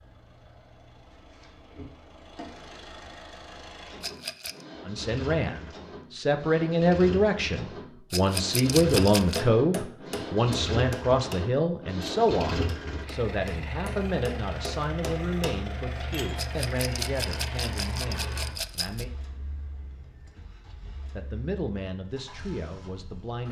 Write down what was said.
And ran, separating in every direction, one seaward along the cove, one slant across the hill, and so on, so that in half a minute not a sign of them remained but few, then ran together, hand in hand. And I made that the middle man of this trio was the blind